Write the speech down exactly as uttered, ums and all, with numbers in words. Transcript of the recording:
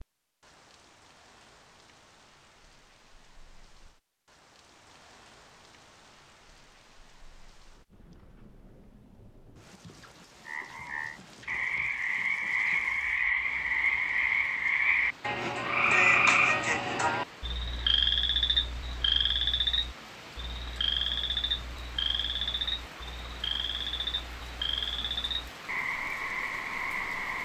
(no speech)